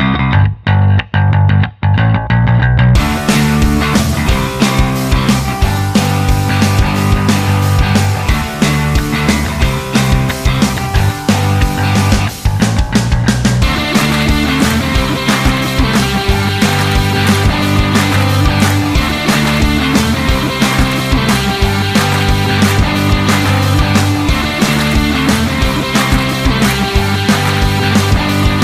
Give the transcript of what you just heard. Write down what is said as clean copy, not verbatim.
(no speech)